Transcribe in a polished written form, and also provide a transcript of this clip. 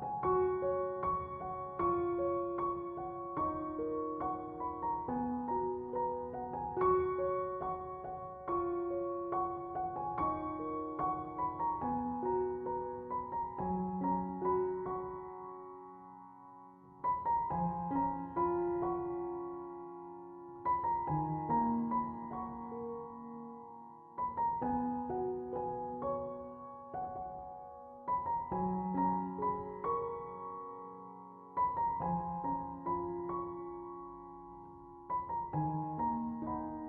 (no speech)